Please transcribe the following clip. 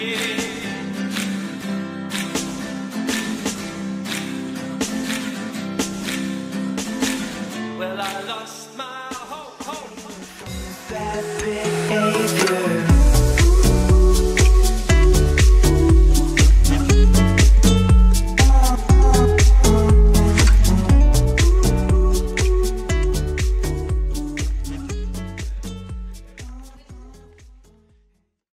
Well, I lost my hope. Bad behavior.